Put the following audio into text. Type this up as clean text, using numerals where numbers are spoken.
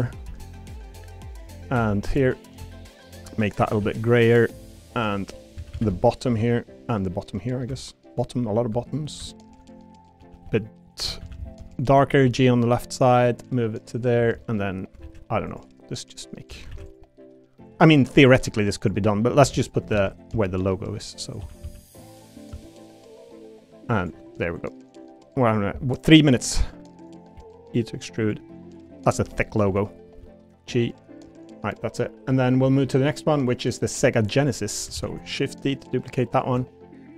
and here, make that a little bit grayer, and the bottom here, and the bottom here, I guess. Bottom, a lot of bottoms. Bit darker G on the left side, move it to there, and then, I don't know, just make... I mean, theoretically this could be done, but let's just put the where the logo is, so... And there we go. Well, 3 minutes. E to extrude. That's a thick logo. G. Right, that's it. And then we'll move to the next one, which is the Sega Genesis. So Shift D to duplicate that one.